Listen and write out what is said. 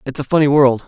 It's a funny world.